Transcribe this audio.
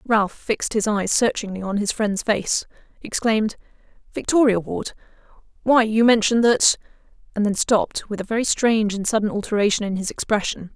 Ralph fixed his eyes searchingly on his friend's face, exclaimed, "Victoria Ward? Why, you mentioned that—" and then stopped, with a very strange and sudden alteration in his expression,